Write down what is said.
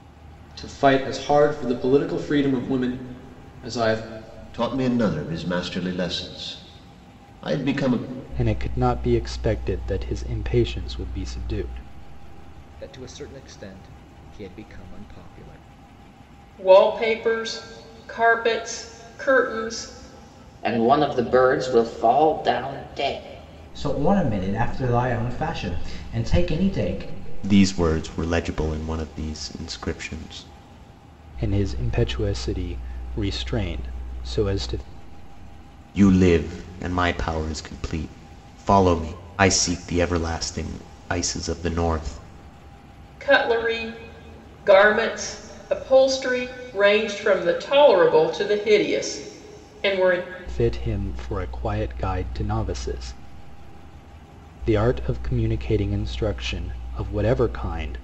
to fight as hard for the political freedom of women as I have. Taught me another of his masterly lessons. I had become and it could not be expected that his impatience would be subdued. That to a certain extent, he had become unpopular. Wallpapers, carpets, curtains. And one of the birds will fall down dead. So ornament it after thy own fashion, and take any take. These words were legible in one of these inscriptions. And his impetuosity restrained, so as to... You live, and my power is complete. Follow me. I seek the everlasting ices of the north. Cutlery, garments, upholstery ranged from the tolerable to the hideous, and were fit him for a quiet guide to novices. The art of communicating instruction of whatever kind